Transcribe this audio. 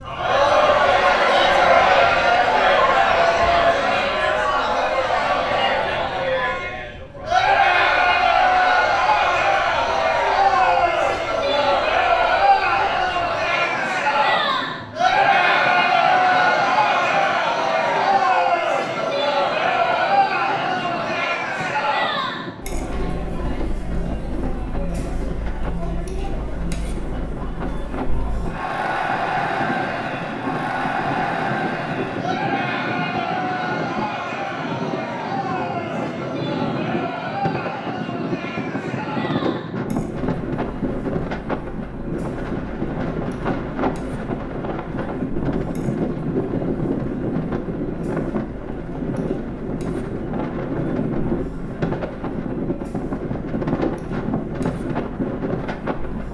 (no speech)